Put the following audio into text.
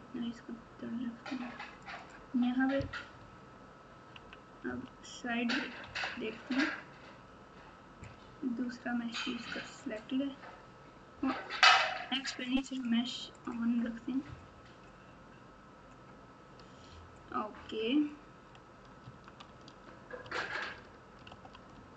इसको तरफ रखते हैं। यहाँ पे अब साइड देखते हैं, दूसरा मैश इसका सिलेक्टेड है और नेक्स्ट पे नीचे मैश ऑन रखते हैं। ओके